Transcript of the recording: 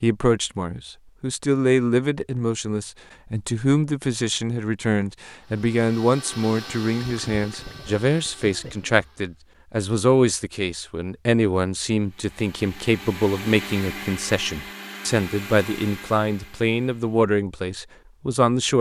He approached Marius, who still lay livid and motionless, and to whom the physician had returned, and began once more to wring his hands. Javert's face contracted, as was always the case when anyone seemed to think him capable of making a concession. Descended by the inclined plane of the watering place, was on the shore.